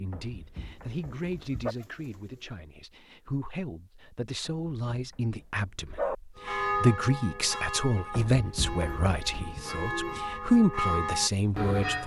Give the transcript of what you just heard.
indeed, that he greatly disagreed with the Chinese, who held that the soul lies in the abdomen. The Greeks, at all events, were right, he thought, who employed the same word